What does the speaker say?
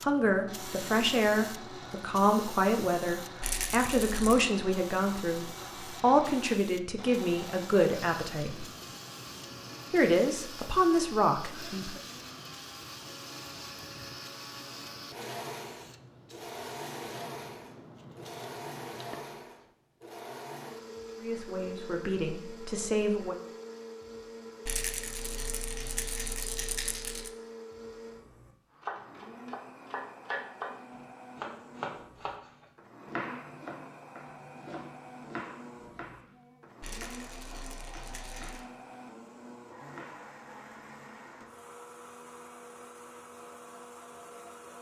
Hunger, the fresh air, the calm, quiet weather, after the commotions we had gone through, all contributed to give me a good appetite. Here it is, upon this rock. Furious waves were beating to save what.